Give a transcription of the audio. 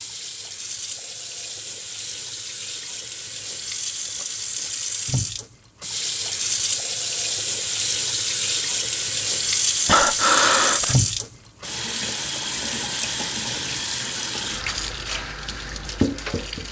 (no speech)